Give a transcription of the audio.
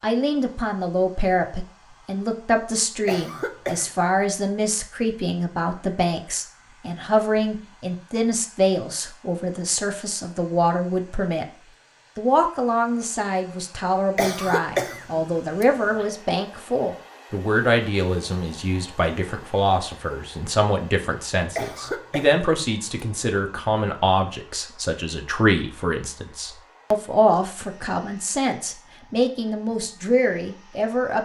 I leaned upon the low parapet and looked up the stream as far as the mist creeping about the banks and hovering in thinnest veils over the surface of the water would permit. The walk along the side was tolerably dry, although the river was bank full. The word idealism is used by different philosophers in somewhat different senses. He then proceeds to consider common objects, such as a tree, for instance. Off for common sense, making the most dreary ever